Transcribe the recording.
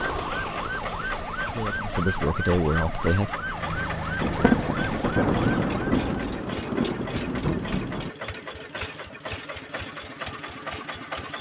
For this workaday we're off to the hit.